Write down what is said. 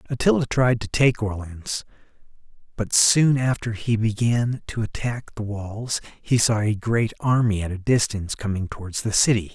Attila tried to take Orleans, but soon after he began to attack the walls, he saw a great army at a distance coming towards the city.